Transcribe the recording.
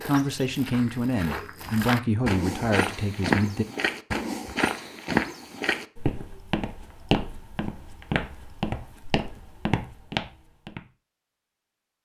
The conversation came to an end, and Don Quixote retired to take his midday.